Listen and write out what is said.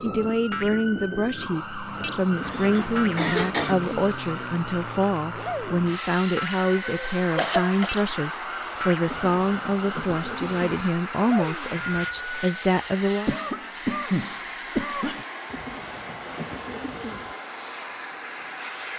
He delayed burning the brush heap from the spring pruning rack of the orchard until fall, when he found it housed a pair of fine thrushes, for the song of the thrush delighted him almost as much as that of the lark.